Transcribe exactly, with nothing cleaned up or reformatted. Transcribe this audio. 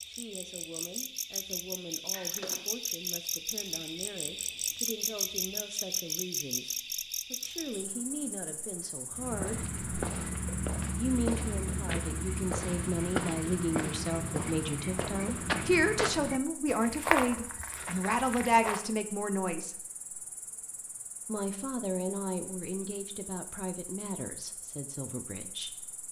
She, as a woman, as a woman all whose fortune must depend on marriage, could indulge in no such a reasons. But surely he need not have been so hard. You mean to imply that you can save money by leaguing yourself with Major Tifto? Here to show them we aren't afraid, and rattle the daggers to make more noise. My father and I were engaged about private matters, said Silverbridge.